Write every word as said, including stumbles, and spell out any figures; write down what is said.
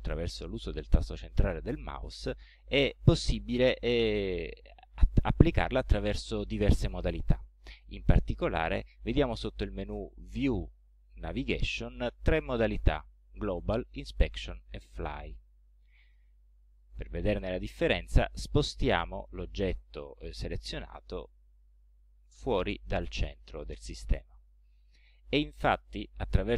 attraverso l'uso del tasto centrale del mouse, è possibile eh, applicarla attraverso diverse modalità. In particolare vediamo sotto il menu View Navigation tre modalità: Global, Inspection e Fly. Per vederne la differenza spostiamo l'oggetto eh, selezionato fuori dal centro del sistema. E infatti attraverso